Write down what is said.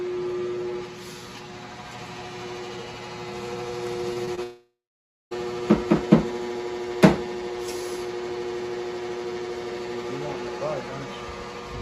(no speech)